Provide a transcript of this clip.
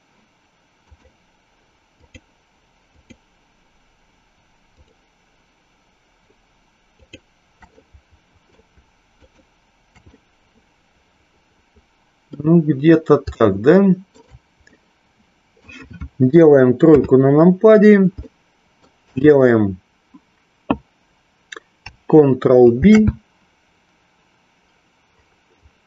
Ну, где-то так, да? Делаем тройку на нампаде. Делаем Ctrl-B.